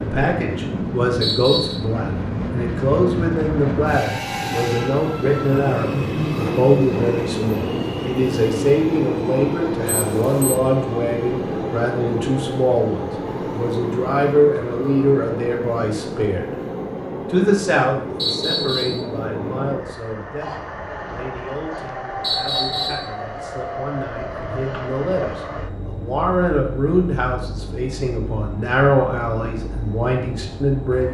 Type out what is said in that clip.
The package was a goat's bladder, and enclosed within the bladder was a note written in Arabic, bolded very small. It is a saving of labor to have one large wagon rather than two small ones. Was a driver and a leader are thereby spared. To the south, separated by a mile or so of desert, lay the old town of Abu Qatada that slept one night and hid in the letters. A warren of ruined houses facing upon narrow alleys and winding bridges.